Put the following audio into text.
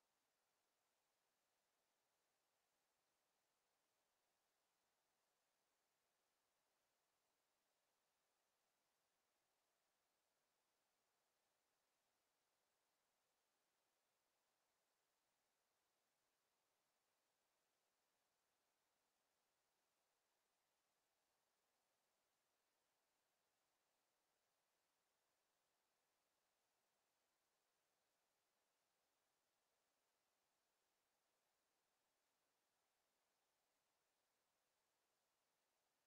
(no speech)